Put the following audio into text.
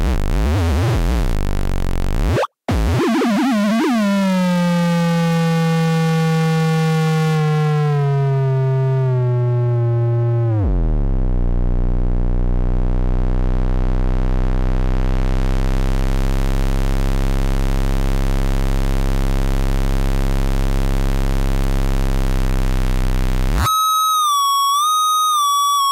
(no speech)